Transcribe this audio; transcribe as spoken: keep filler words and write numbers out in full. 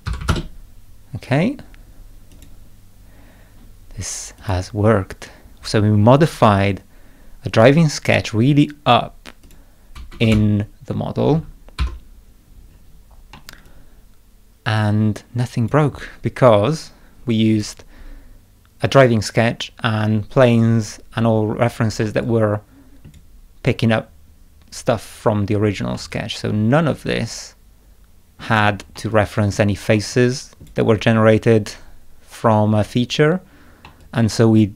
Okay, this has worked. So we modified a driving sketch really up in the model, and nothing broke because we used a driving sketch and planes and all references that were picking up stuff from the original sketch. So none of this had to reference any faces that were generated from a feature, and so we